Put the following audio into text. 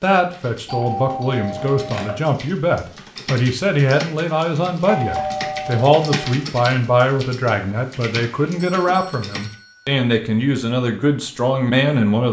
That fetched old Buck Williams' ghost on a jump, you bet. But he said he hadn't laid eyes on Bud yet. They hauled the sweep by and by with a dragnet, but they couldn't get a rap from him. And they can use another good strong man in one of